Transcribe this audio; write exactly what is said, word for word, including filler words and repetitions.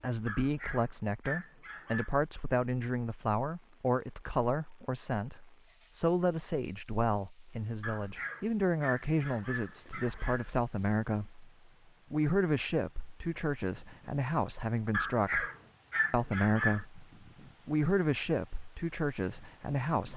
as the bee collects nectar and departs without injuring the flower, or its color or scent, so let a sage dwell in his village. Even during our occasional visits to this part of South America, we heard of a ship, two churches, and a house having been struck. South America. We heard of a ship, two churches, and a house